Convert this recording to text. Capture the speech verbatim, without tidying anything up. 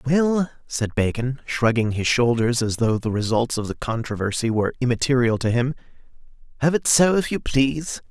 "Well," said Bacon, shrugging his shoulders as though the results of the controversy were immaterial to him, "have it so if you please.